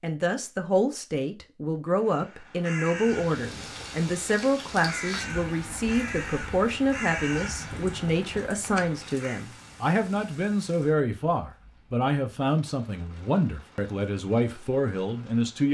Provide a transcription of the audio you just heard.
and thus the whole state will grow up in a noble order, and the several classes will receive the proportion of happiness which nature assigns to them. I have not been so very far, but I have found something wonderful. Eric led his wife Thorhild and his 2